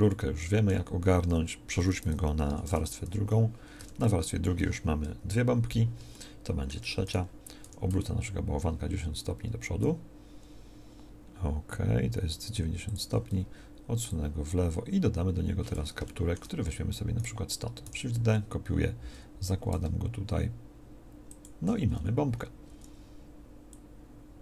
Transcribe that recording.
Rurkę już wiemy, jak ogarnąć. Przerzućmy go na warstwę drugą. Na warstwie drugiej już mamy 2 bombki. To będzie trzecia. Obrócę naszego bałwanka 90 stopni do przodu. OK, to jest 90 stopni. Odsunę go w lewo i dodamy do niego teraz kapturek, który weźmiemy sobie na przykład stąd. Shift D, kopiuję, zakładam go tutaj. No i mamy bombkę.